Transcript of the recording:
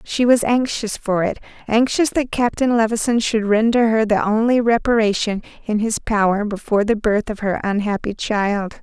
She was anxious for it, anxious that Captain Levison should render her the only reparation in his power before the birth of her unhappy child.